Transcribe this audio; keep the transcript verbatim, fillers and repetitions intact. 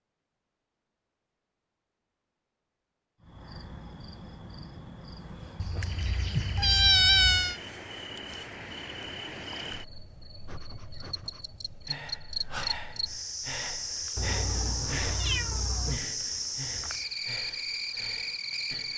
(no speech)